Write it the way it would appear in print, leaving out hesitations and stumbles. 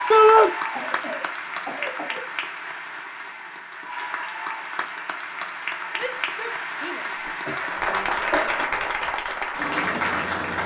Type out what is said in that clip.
(no speech)